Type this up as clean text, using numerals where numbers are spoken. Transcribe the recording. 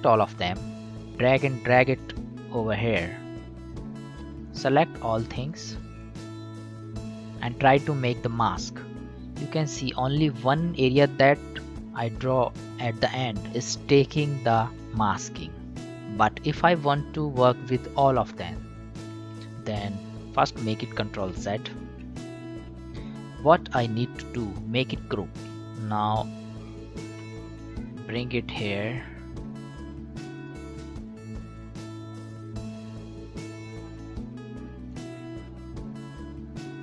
all of them, drag and drag it over here. Select all things and try to make the mask. You can see only one area that I draw at the end is taking the masking. But if I want to work with all of them, then first make it Ctrl Z. What I need to do, make it group. Now bring it here.